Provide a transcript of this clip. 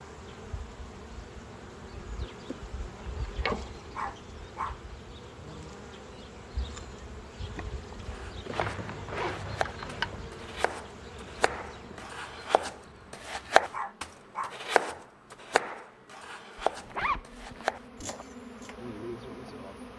(no speech)